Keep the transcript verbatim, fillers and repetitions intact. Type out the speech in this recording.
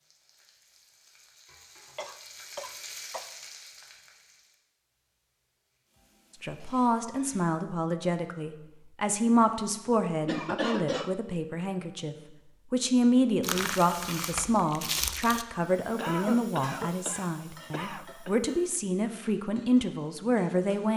Strutt paused and smiled apologetically as he mopped his forehead and upper lip with a paper handkerchief, which he immediately dropped into the small, trap-covered opening in the wall at his side. Were to be seen at frequent intervals wherever they went.